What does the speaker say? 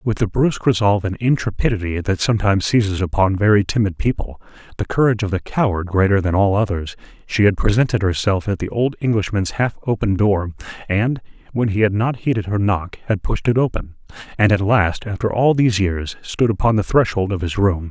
With the brusque resolve and intrepidity that sometimes seizes upon very timid people, the courage of the coward greater than all others, she had presented herself at the old Englishman's half-open door, and, when he had not heeded her knock, had pushed it open, and at last, after all these years, stood upon the threshold of his room.